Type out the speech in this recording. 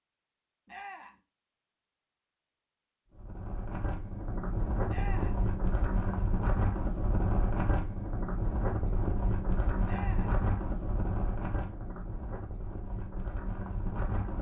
(no speech)